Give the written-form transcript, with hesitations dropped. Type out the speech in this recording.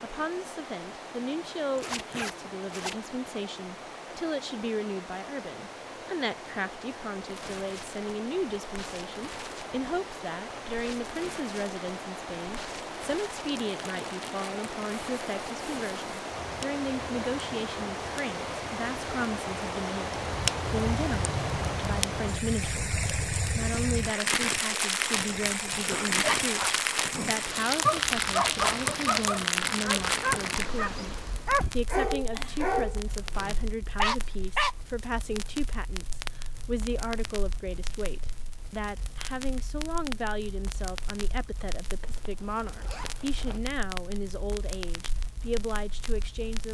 Upon this event, the Nuncio refused to deliver the dispensation till it should be renewed by Urban, and that crafty pontiff delayed sending a new dispensation in hopes that, during the prince's residence in Spain, some expedient might be fallen upon to effect his conversion. During the negotiation with France, vast promises had been made, given generally by the French ministry, not only that a free passage should be granted to the English troops, but that powerful settlers should also join them in their march towards the Palatinate, the accepting of 2 presents of £500 apiece for passing 2 patents was the article of greatest weight. That, having so long valued himself on the epithet of the Pacific monarch, he should now, in his old age, be obliged to exchange the